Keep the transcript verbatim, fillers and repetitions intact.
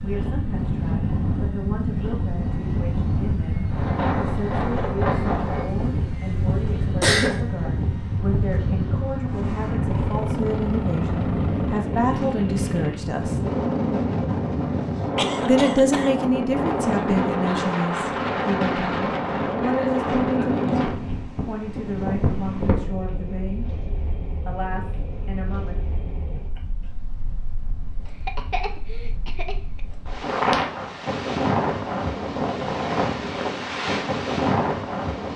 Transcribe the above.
We are sometimes tried, but the want of willpower situation in them, associated with such old and wordy expressions of God, with their incorrigible habits of falsehood and evasion, have baffled and discouraged us. Then it doesn't make any difference how big the nation is. What are those buildings at the top, pointing to the right along the shore of the bay? Alas, in a moment.